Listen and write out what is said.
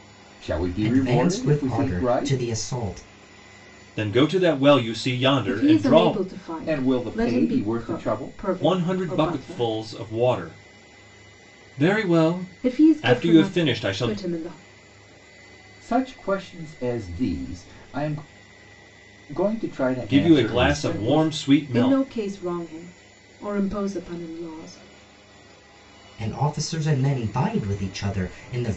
Shall we be rewarded if we think right? To the assault. Then go to that well you see yonder and draw. To fight, and will the pay be worth the trouble? 100 bucketfuls of water. Very well. If he is after you have finished, I shall put him in the... Such questions as these, I am going to try to give you a glass of warm, sweet milk. In no case wrong him, or impose upon him laws. And officers and men vied with each other in the